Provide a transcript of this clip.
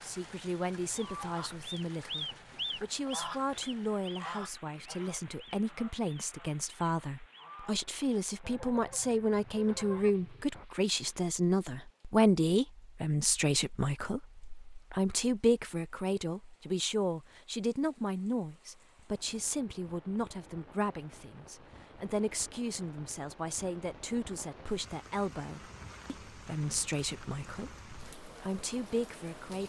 Secretly, Wendy sympathised with them a little, but she was far too loyal a housewife to listen to any complaints against Father. I should feel as if people might say when I came into a room, "Good gracious, there's another." "Wendy," remonstrated Michael, "I'm too big for a cradle." To be sure, she did not mind noise, but she simply would not have them grabbing things, and then excusing themselves by saying that Tootles had pushed their elbow. Remonstrated Michael. "I'm too big for a cradle."